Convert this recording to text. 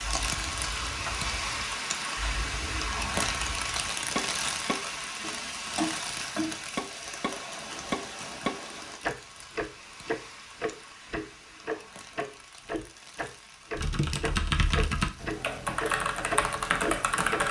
(no speech)